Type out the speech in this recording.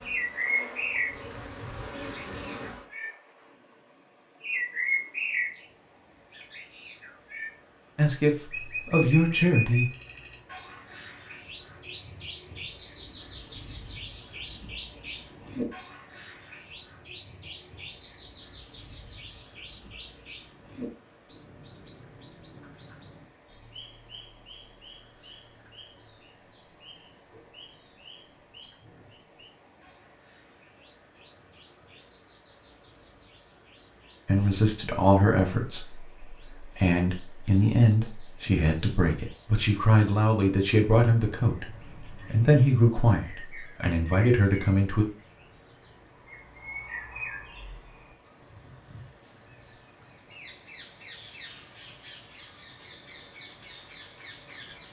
Ask if of your charity. And resisted all her efforts, and in the end she had to break it. But she cried loudly that she had brought him the coat, and then he grew quiet and invited her to come into it.